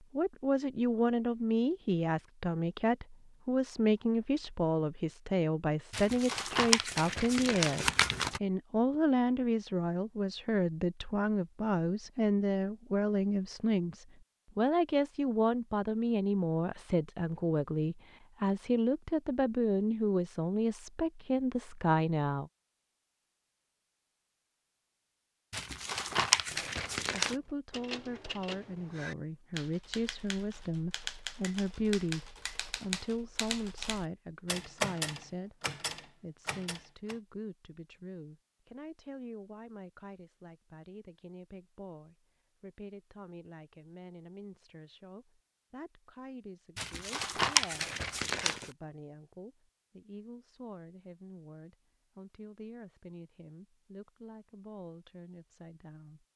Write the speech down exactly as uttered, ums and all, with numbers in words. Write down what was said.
"What was it you wanted of me?" he asked Tommy Cat, who was making a fishbowl of his tail by setting it straight up in the air. In all the land of Israel was heard the twang of bows and the whirling of slings. "Well, I guess you won't bother me any more," said Uncle Wiggily, as he looked at the baboon, who was only a speck in the sky now. Ahupu told of her power and glory, her riches, her wisdom, and her beauty, until Solomon sighed a great sigh and said, "It seems too good to be true." "Can I tell you why my kite is like Buddy, the guinea pig boy?" repeated Tommy like a man in a minstrel show. "That kite is a great bird," said the bunny uncle. The eagle soared heavenward until the earth beneath him looked like a ball turned upside down.